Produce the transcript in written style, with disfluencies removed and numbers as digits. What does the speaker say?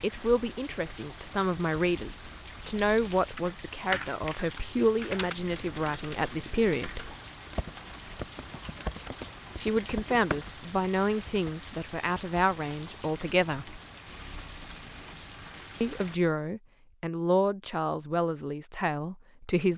It will be interesting to some of my readers to know what was the character of her purely imaginative writing at this period. She would confound us by knowing things that were out of our range altogether. Of Douro and Lord Charles Wellesley's tale to his